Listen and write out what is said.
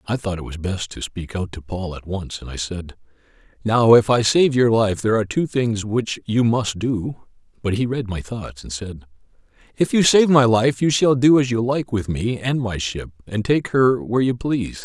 I thought it was best to speak out to Paul at once, and I said, "Now, if I save your life, there are 2 things which you must do." But he read my thoughts and said, "If you save my life, you shall do as you like with me and my ship, and take her where you please.